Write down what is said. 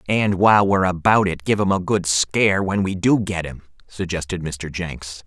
And while we're about it, give him a good scare when we do get him, suggested Mr. Jenks.